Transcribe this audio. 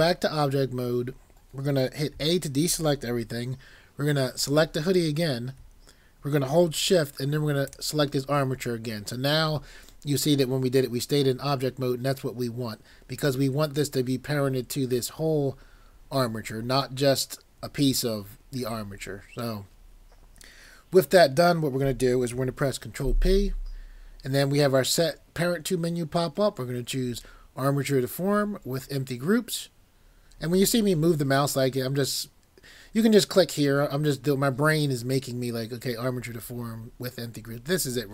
Back to object mode. We're going to hit A to deselect everything. We're going to select the hoodie again. We're going to hold shift, and then we're going to select this armature again. So now you see that when we did it, we stayed in object mode, and that's what we want, because we want this to be parented to this whole armature, not just a piece of the armature. So with that done, what we're going to do is we're going to press Control P, and then we have our set parent to menu pop up. We're going to choose armature to form with empty groups. And when you see me move the mouse like it, you can just click here. My brain is making me like, okay, armature to form with empty group. This is it.